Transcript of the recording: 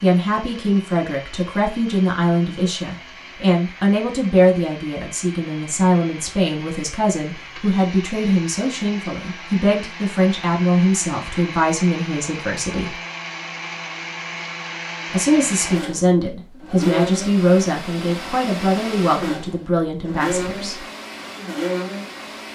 the unhappy King Frederick took refuge in the island of Ischia, and, unable to bear the idea of seeking an asylum in Spain with his cousin, who had betrayed him so shamefully, he begged the French admiral himself to advise him in his adversity. As soon as the speech was ended, His Majesty rose up and gave quite a brotherly welcome to the brilliant ambassadors.